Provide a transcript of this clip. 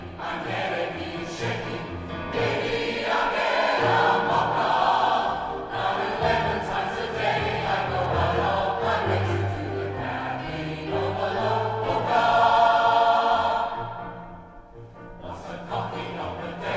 (no speech)